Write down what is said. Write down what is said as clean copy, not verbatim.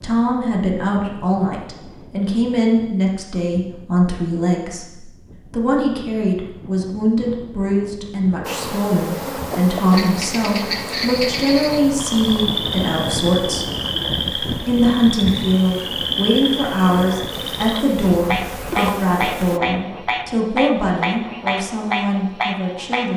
Tom had been out all night and came in next day on 3 legs. The one he carried was wounded, bruised, and much swollen, and Tom himself looked generally seedy and out of sorts. In the hunting field, waiting for hours at the door of Rabbit Hole, till poor Bunny or someone of our children